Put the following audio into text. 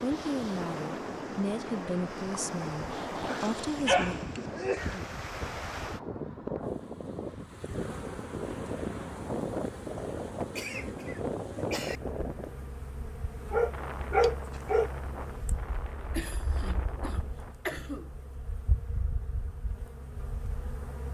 When he had married, Ned had been a policeman. After his